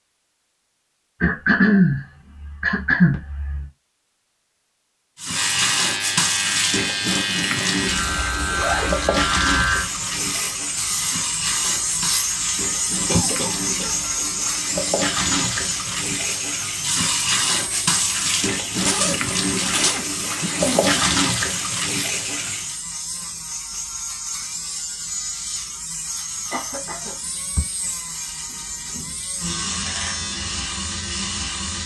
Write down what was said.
(no speech)